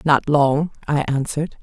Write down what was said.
"Not long," I answered.